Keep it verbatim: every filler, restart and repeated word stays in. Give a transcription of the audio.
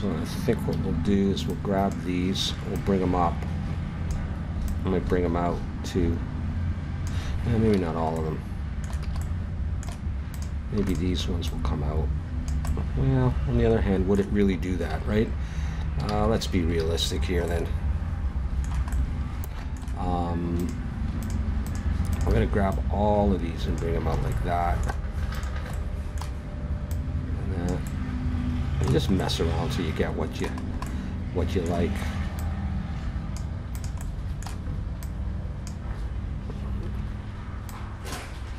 So I think what we'll do is we'll grab these, we'll bring them up. I might bring them out too. Eh, maybe not all of them. Maybe these ones will come out. Well, on the other hand, would it really do that, right? Uh, let's be realistic here then. Um, I'm going to grab all of these and bring them out like that. And that. And just mess around so you get what you what you like.